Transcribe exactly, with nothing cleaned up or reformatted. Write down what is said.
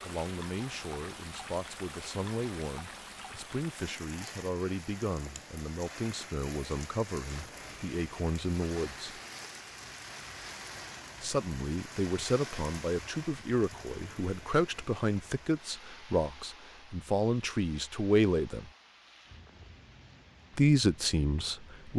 Along the main shore, in spots where the sun lay warm, the spring fisheries had already begun, and the melting snow was uncovering the acorns in the woods. Suddenly, they were set upon by a troop of Iroquois who had crouched behind thickets, rocks, and fallen trees to waylay them. These, it seems,